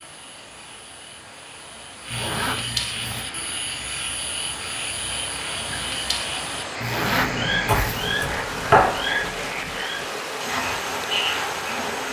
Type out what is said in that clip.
(no speech)